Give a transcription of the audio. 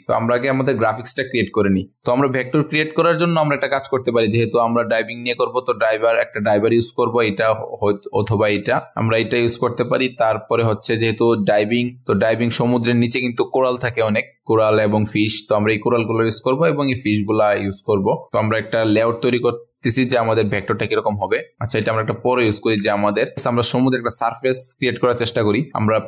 তো আমরা আগে আমাদের গ্রাফিক্সটা ক্রিয়েট করে নিই। তো আমরা ভেক্টর ক্রিয়েট করার জন্য আমরা একটা কাজ করতে পারি, যেহেতু আমরা ড্রাইভিং নিয়ে করব তো একটা ড্রাইভার ইউজ করব, এটা অথবা এটা আমরা এটা ইউজ করতে পারি। তারপরে হচ্ছে যেহেতু ডাইভিং সমুদ্রের নিচে কিন্তু কোরাল থাকে, অনেক কোরাল এবং ফিশ, তো আমরা এই কোরালগুলো ইউজ করব এবং এই ফিশগুলা ইউজ করব। তো আমরা একটা লেআউট তৈরি করতেছি যে আমাদের ভেক্টরটা কিরকম হবে। আচ্ছা, এটা আমরা একটা পরে ইউজ করি যে আমরা সমুদ্রের একটা সারফেস ক্রিয়েট করার চেষ্টা করি। আমরা